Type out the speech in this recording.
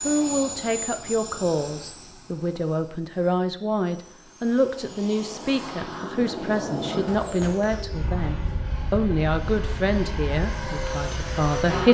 Who will take up your cause?" The widow opened her eyes wide and looked at the new speaker, of whose presence she had not been aware till then. "Only our good friend here," replied her father,